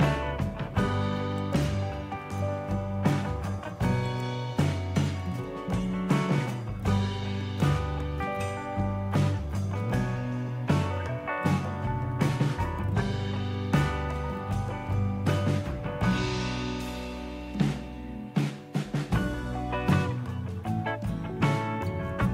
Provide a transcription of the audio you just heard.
(no speech)